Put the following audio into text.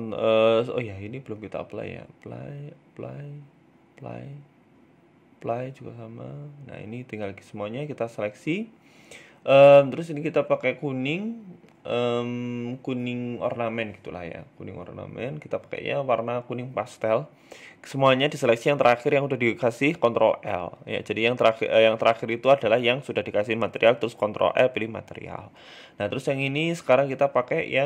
Oh ya, ini belum kita apply ya. Apply juga sama. Nah, ini tinggal semuanya kita seleksi. Terus ini kita pakai kuning ornamen gitulah ya, kuning ornamen. Kita pakai ya warna kuning pastel. Semuanya diseleksi yang terakhir yang udah dikasih Ctrl L ya. Jadi yang terakhir itu adalah yang sudah dikasih material, terus Ctrl L pilih material. Nah, terus yang ini sekarang kita pakai yang